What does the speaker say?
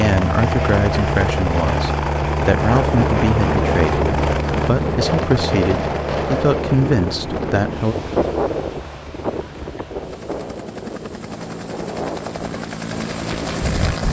And Arthur Gride's impression was that Ralph Nickleby had betrayed him, but as he proceeded, he felt convinced that